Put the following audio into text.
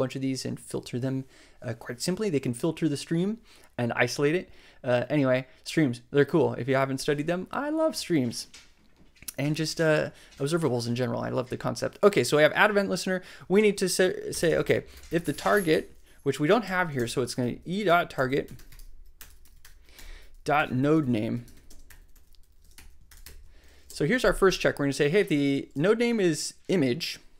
bunch of these and filter them quite simply. They can filter the stream and isolate it. Anyway, streams, they're cool. If you haven't studied them, I love streams. And just observables in general. I love the concept. Okay, so we have add event listener. We need to say, okay, if the target, which we don't have here, so it's going to e.target.node name. So here's our first check. We're going to say, hey, if the node name is image,